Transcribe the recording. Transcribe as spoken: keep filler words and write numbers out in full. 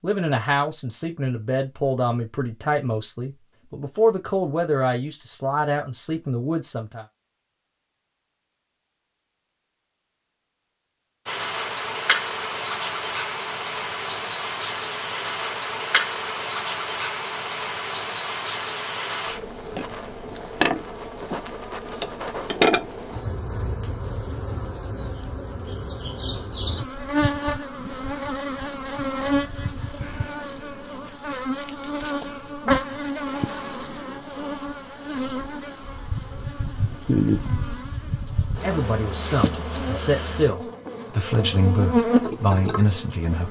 Living in a house and sleeping in a bed pulled on me pretty tight mostly, but before the cold weather I used to slide out and sleep in the woods sometimes. Everybody was stumped and sat still. The fledgling bird, lying innocently in her